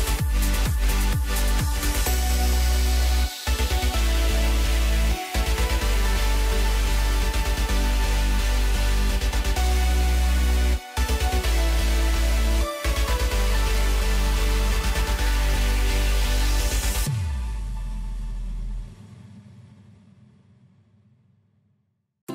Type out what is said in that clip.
(no speech)